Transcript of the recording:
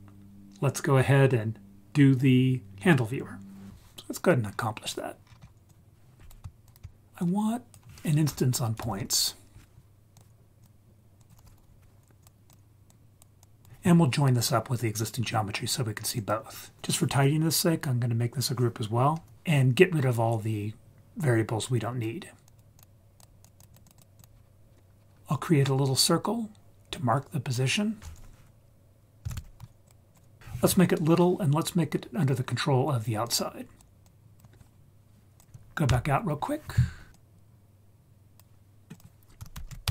let's go ahead and do the handle viewer. So let's go ahead and accomplish that. I want an instance on points. And we'll join this up with the existing geometry so we can see both. Just for tidiness sake, I'm going to make this a group as well and get rid of all the variables we don't need. I'll create a little circle to mark the position. Let's make it little and let's make it under the control of the outside. Go back out real quick.